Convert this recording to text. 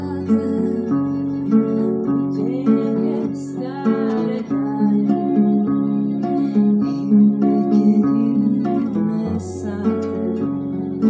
(no speech)